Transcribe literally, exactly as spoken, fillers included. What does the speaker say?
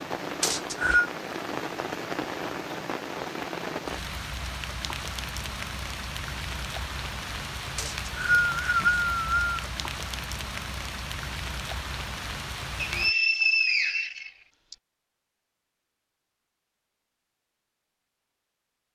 (no speech)